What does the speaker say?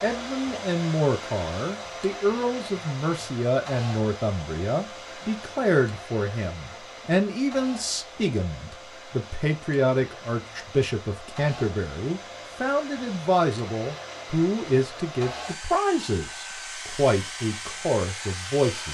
Edwin and Morcar, the Earls of Mercia and Northumbria, declared for him, and even Stigand, the patriotic Archbishop of Canterbury, found it advisable who is to give the prizes. Quite a chorus of voices